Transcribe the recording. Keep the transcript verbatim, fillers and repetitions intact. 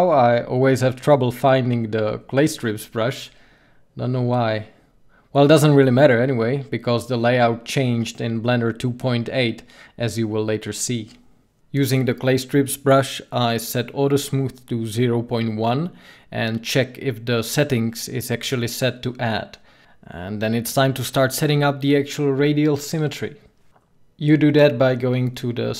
I always have trouble finding the clay strips brush. Don't know why. Well, it doesn't really matter anyway, because the layout changed in Blender two point eight, as you will later see. Using the clay strips brush, I set auto smooth to zero point one and check if the settings is actually set to add. And then it's time to start setting up the actual radial symmetry. You do that by going to the